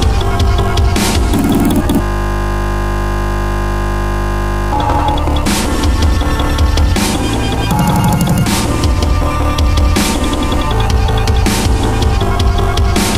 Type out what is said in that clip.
(no speech)